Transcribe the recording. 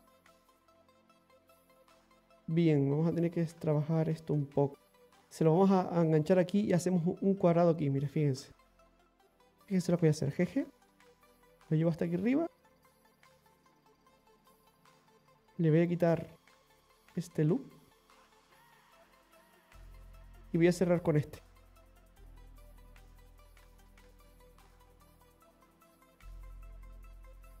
Bien, vamos a tener que trabajar esto un poco. Se lo vamos a enganchar aquí y hacemos un cuadrado aquí, mire, fíjense. Fíjense lo que voy a hacer, jeje. Lo llevo hasta aquí arriba. Le voy a quitar este loop. Y voy a cerrar con este.